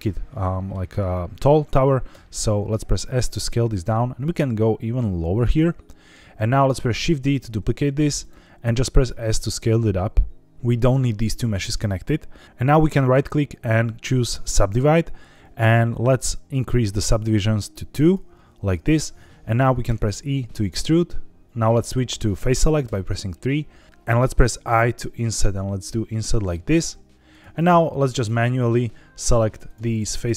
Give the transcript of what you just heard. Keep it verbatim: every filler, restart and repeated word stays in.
kit, um, like a tall tower. So let's press S to scale this down, and we can go even lower here. And now let's press Shift D to duplicate this, and just press S to scale it up. We don't need these two meshes connected. And now we can right click and choose subdivide, and let's increase the subdivisions to two, like this. And now we can press E to extrude. Now let's switch to face select by pressing three, and let's press I to inset, and let's do inset like this. And now let's just manually select these face